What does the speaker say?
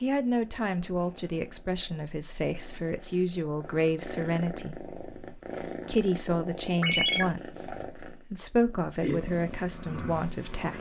He had no time to alter the expression of his face for its usual grave serenity. Kitty saw the change at once, and spoke of it with her accustomed want of tact.